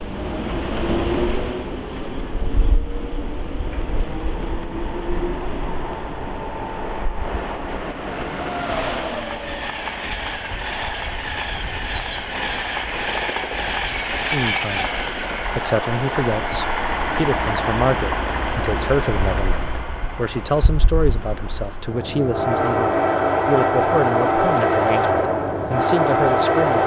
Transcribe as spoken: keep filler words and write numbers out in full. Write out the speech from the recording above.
Meantime, except when he forgets, Peter comes for Margaret and takes her to the Neverland, where she tells him stories about himself to which he listens eagerly. He would have preferred a more permanent arrangement, and it seemed to her that spring